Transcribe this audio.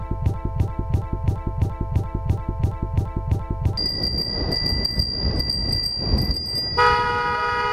(no speech)